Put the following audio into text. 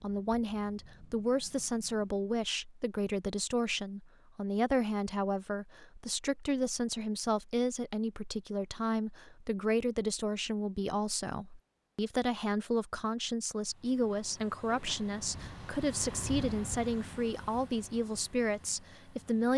On the one hand, the worse the censorable wish, the greater the distortion. On the other hand, however, the stricter the censor himself is at any particular time, the greater the distortion will be also. I believe that a handful of conscienceless egoists and corruptionists could have succeeded in setting free all these evil spirits if the millions